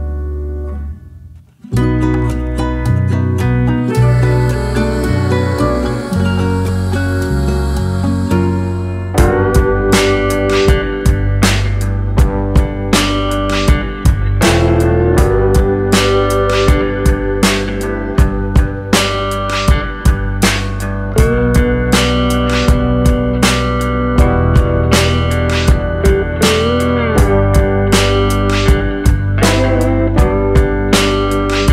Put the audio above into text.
(no speech)